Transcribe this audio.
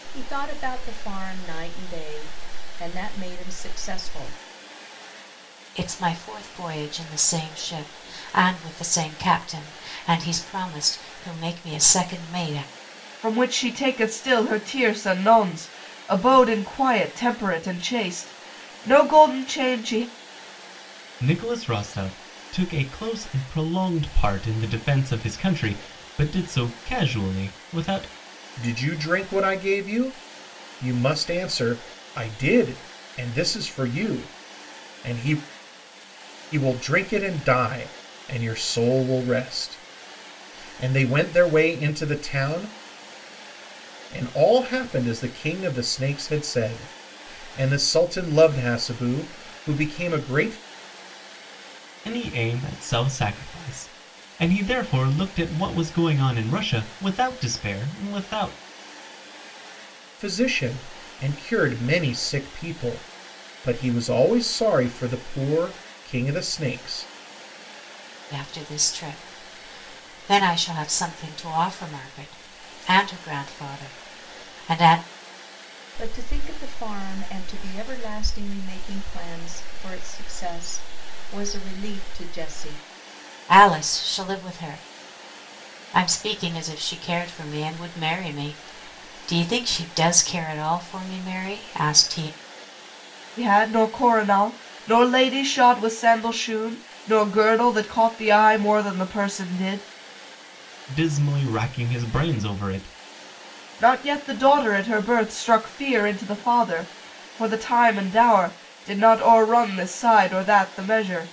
He thought about the farm night and day, and that made him successful. It's my 4th voyage in the same ship, and with the same captain, and he's promised he'll make me a 2nd mate. From which she taketh still her tierce unknowns, abode in quiet, temperate, and chaste. No golden chain she... Nicholas Rostov took a close and prolonged part in the defense of his country, but did so casually, without... Did you drink what I gave you? You must answer, I did, and this is for you. And he will drink it and die, and your soul will rest. And they went their way into the town, and all happened as the king of the snakes had said. And the Sultan loved Hassebu, who became a great... Any aim at self-sacrifice, and he therefore looked at what was going on in Russia without despair and without... physician, and cured many sick people, but he was always sorry for the poor king of the snakes. After this trip, then I shall have something to offer Margaret, and her grandfather, and But to think of the farm and to be everlastingly making plans for its success was a relief to Jessie. Alice shall live with her. I'm speaking as if she cared for me and would marry me. Do you think she does care at all for me, Mary? Asked he. He had nor coronal, nor lady shod with sandal shoon, nor girdle that caught the eye more than the person did. Dismally racking his brains over it. Not yet the daughter at her birth struck fear into the father, for the time and dower did not o'errun this side or that the measure.